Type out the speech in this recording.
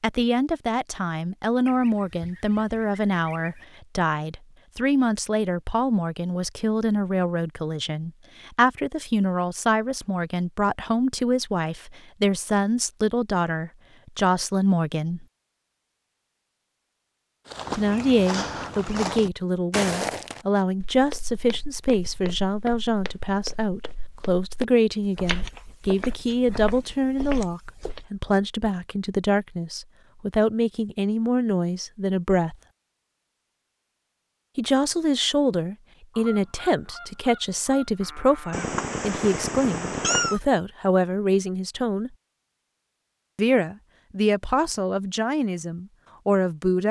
At the end of that time, Eleanor Morgan, the mother of an hour, died. 3 months later, Paul Morgan was killed in a railroad collision. After the funeral, Cyrus Morgan brought home to his wife their son's little daughter, Jocelyn Morgan. Thénardier opened the gate a little way, allowing just sufficient space for Jean Valjean to pass out, closed the grating again, gave the key a double turn in the lock, and plunged back into the darkness without making any more noise than a breath. He jostled his shoulder in an attempt to catch a sight of his profile, and he exclaimed, without, however, raising his tone, "Vera, the apostle of Jainism, or of Buddha,